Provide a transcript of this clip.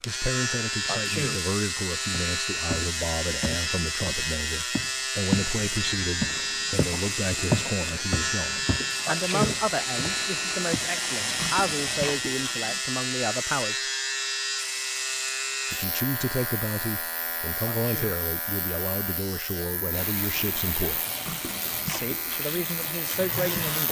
His parenthetic excitement diverted for a few minutes the eyes of Bob and Ann from the trumpet major, and when the play proceeded, and they looked back to his corner, he was gone. And among other ends, this is the most excellent, as also is the intellect among the other powers. If you choose to take the bounty, then come voluntarily. You'll be allowed to go ashore whenever your ship's in port. See, for the reason that he is so great in England.